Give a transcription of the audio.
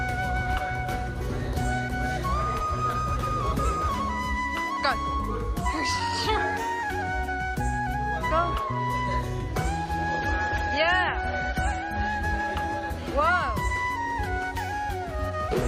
(no speech)